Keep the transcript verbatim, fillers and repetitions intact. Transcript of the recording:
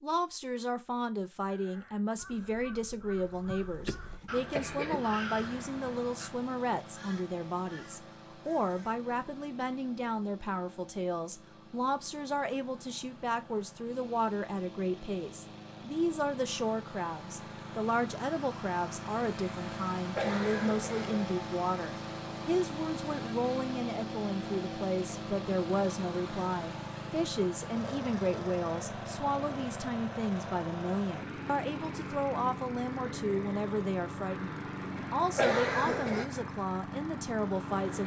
Lobsters are fond of fighting and must be very disagreeable neighbors. They can swim along by using the little swimmerets under their bodies, or by rapidly bending down their powerful tails. Lobsters are able to shoot backwards through the water at a great pace. These are the shore crabs. The large edible crabs are a different kind and live mostly in deep water. His words went rolling and echoing through the place, but there was no reply. Fishes, and even great whales, swallow these tiny things by the million. They are able to throw off a limb or two whenever they are frightened. Also, they often lose a claw in the terrible fights of